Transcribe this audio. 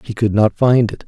He could not find it.